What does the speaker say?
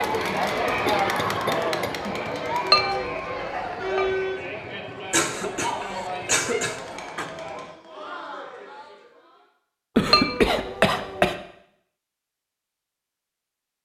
(no speech)